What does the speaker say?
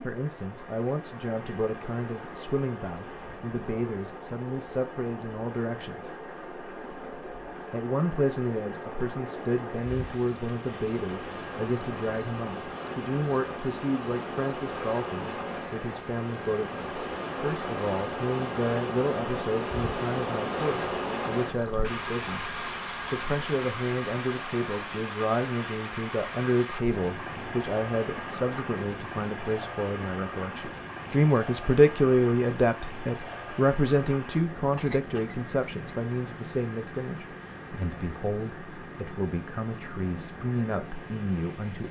For instance, I once dreamt about a kind of swimming bath where the bathers suddenly separated in all directions. At one place on the edge, a person stood bending towards one of the bathers as if to drag him out. The dream work proceeds like Francis Galton with his family photographs. First of all came the little episode from the time of my course, of which I have already spoken. The pressure of a hand under the cable gave rise in the dream to the under the table, which I had subsequently to find a place for in my recollection. Dream work is particularly adept at representing two contradictory conceptions by means of the same mixed image. And behold, it will become a tree springing up in you unto